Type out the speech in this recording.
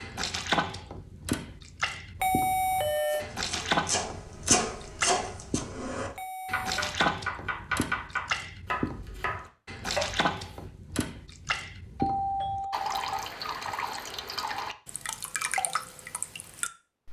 (no speech)